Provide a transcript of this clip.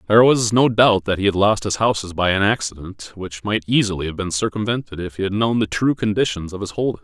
There was no doubt that he had lost his houses by an accident, which might easily have been circumvented if he had known the true conditions of his holding.